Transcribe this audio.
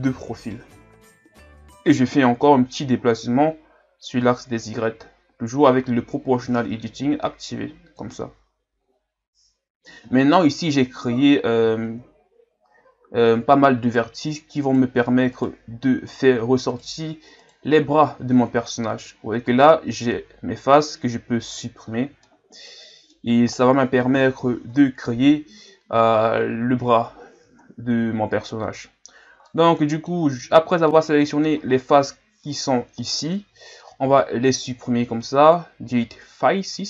2 profils. Et je fais encore un petit déplacement sur l'axe des Y, toujours avec le Proportional Editing activé, comme ça. Maintenant ici j'ai créé pas mal de vertices qui vont me permettre de faire ressortir les bras de mon personnage. Vous voyez que là j'ai mes faces que je peux supprimer et ça va me permettre de créer le bras de mon personnage. Donc du coup, après avoir sélectionné les faces qui sont ici, on va les supprimer comme ça, delete faces.